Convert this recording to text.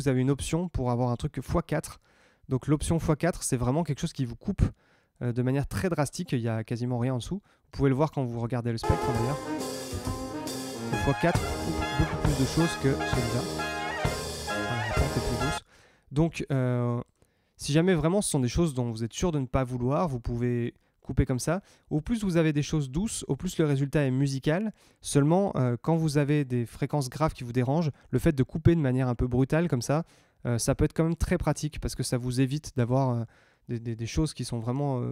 vous avez une option pour avoir un truc x4. Donc l'option x4, c'est vraiment quelque chose qui vous coupe de manière très drastique. Il n'y a quasiment rien en dessous. Vous pouvez le voir quand vous regardez le spectre d'ailleurs. Le x4 coupe beaucoup plus de choses que celui-là. Voilà, la pente est plus douce. Donc si jamais vraiment ce sont des choses dont vous êtes sûr de ne pas vouloir, vous pouvez couper comme ça. Au plus vous avez des choses douces, au plus le résultat est musical. Seulement, quand vous avez des fréquences graves qui vous dérangent, le fait de couper de manière un peu brutale comme ça, ça peut être quand même très pratique parce que ça vous évite d'avoir des choses qui sont vraiment